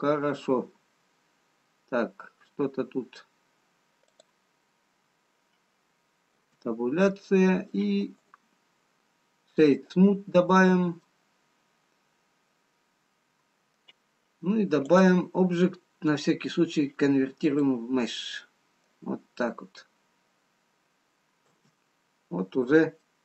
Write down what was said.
Хорошо. Так, что-то тут. Табуляция и Shade Smooth добавим. Ну и добавим Object, на всякий случай конвертируем в Mesh. Вот так вот. Вот уже